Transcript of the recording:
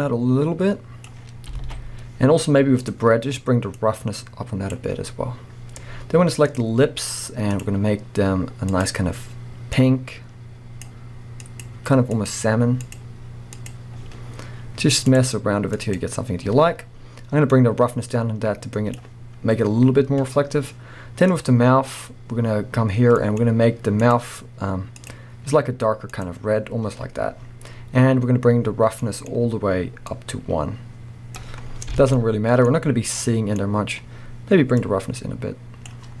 out a little bit. And also maybe with the bread, just bring the roughness up on that a bit as well. Then we're going to select the lips and we're going to make them a nice kind of pink, kind of almost salmon. Just mess around with it till you get something that you like. I'm going to bring the roughness down on that to make it a little bit more reflective. Then with the mouth, we're going to come here and we're going to make the mouth it's like a darker kind of red, almost like that. And we're going to bring the roughness all the way up to 1. Doesn't really matter, we're not going to be seeing in there much. Maybe bring the roughness in a bit.